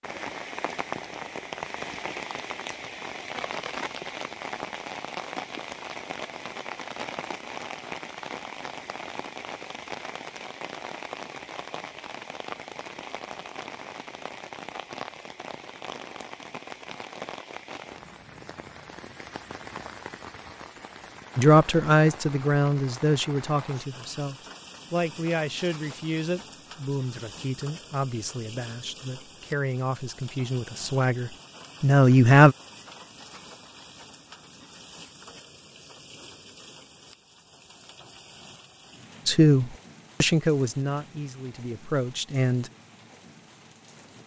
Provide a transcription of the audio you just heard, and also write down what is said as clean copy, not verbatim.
Dropped her eyes to the ground as though she were talking to herself. Likely I should refuse it, boomed Rakitin, obviously abashed, but carrying off his confusion with a swagger. No, you have. Two. Ushenka was not easily to be approached, and